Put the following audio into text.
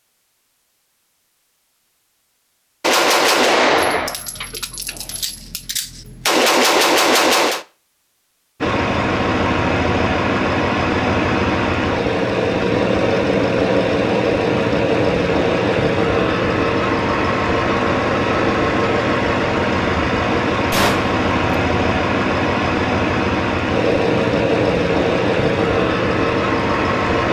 (no speech)